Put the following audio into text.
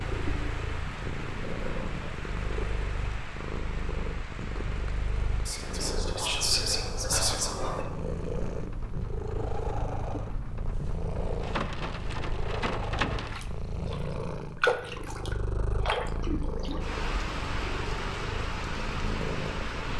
(no speech)